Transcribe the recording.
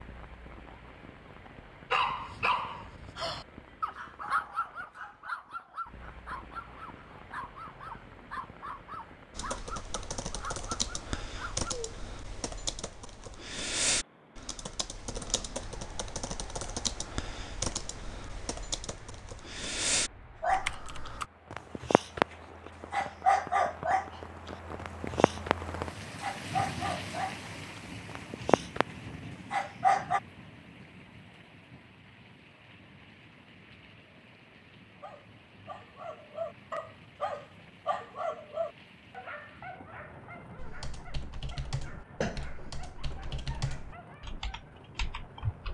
(no speech)